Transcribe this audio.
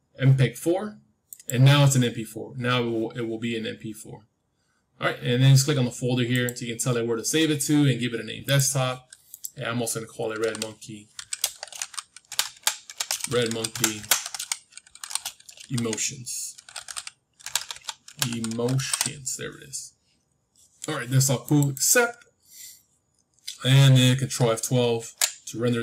MPEG-4, and now it's an MP4. Now it will be an MP4. All right, and then just click on the folder here so you can tell it where to save it to and give it a name, desktop. And I'm also going to call it Red Monkey Emotions. There it is. All right, that's all cool. Accept, and then Control F12 to render